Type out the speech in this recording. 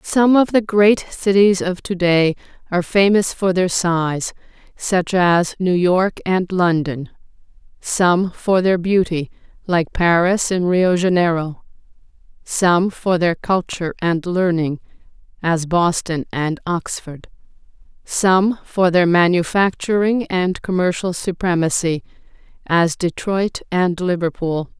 Some of the great cities of today are famous for their size, such as New York and London. Some for their beauty, like Paris and Rio de Janeiro. Some for their culture and learning, as Boston and Oxford. Some for their manufacturing and commercial supremacy, as Detroit and Liverpool.